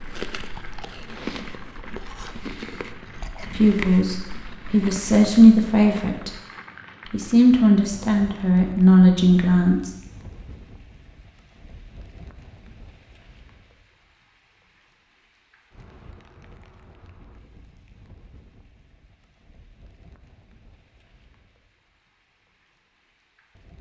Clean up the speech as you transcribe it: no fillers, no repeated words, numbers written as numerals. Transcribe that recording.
pupils. He was certainly the favourite. He seemed to understand her acknowledging glance.